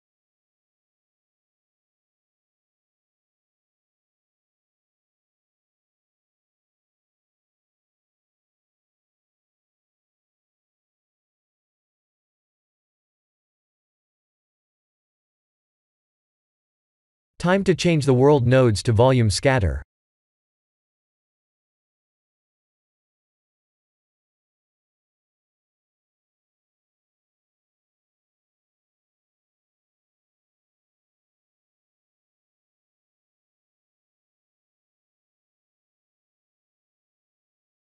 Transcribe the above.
Time to change the world nodes to volume scatter.